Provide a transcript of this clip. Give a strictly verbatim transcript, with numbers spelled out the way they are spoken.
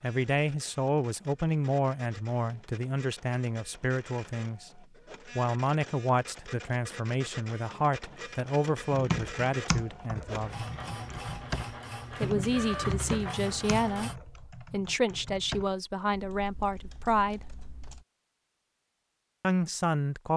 Every day his soul was opening more and more to the understanding of spiritual things, while Monica watched the transformation with a heart that overflowed with gratitude and love. It was easy to deceive Josiana, entrenched as she was behind a rampart of pride. Ang sun